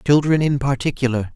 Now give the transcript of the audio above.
children in particular.